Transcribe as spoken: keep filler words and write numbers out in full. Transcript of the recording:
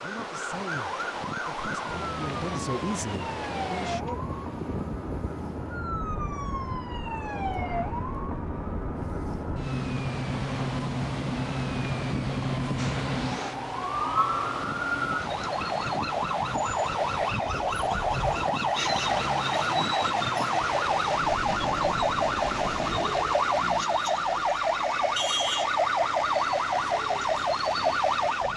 I'm not saying the past can't be undone so easily. Are you sure?